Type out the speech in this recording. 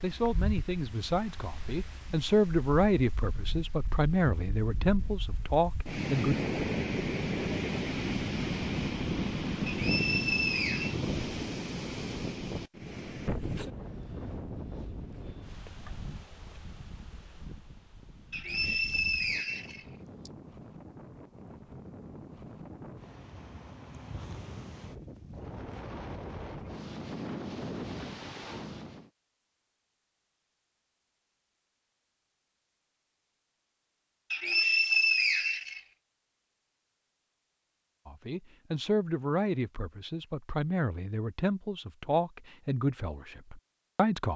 They sold many things besides coffee, and served a variety of purposes, but primarily they were temples of talk and good. And served a variety of purposes, but primarily they were temples of talk and good fellowship. Besides coffee,